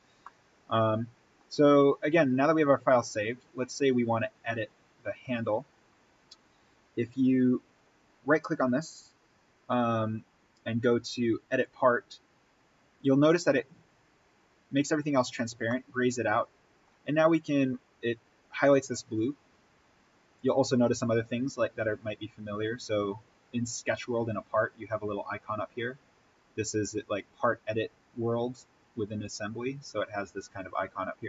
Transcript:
So again, now that we have our file saved, let's say we want to edit the handle. If you right-click on this and go to Edit Part, you'll notice that it makes everything else transparent, grays it out, and now it highlights this blue. You'll also notice some other things like that might be familiar. So in Sketch World in a part, you have a little icon up here. This is like Part Edit World within Assembly, so it has this kind of icon up here.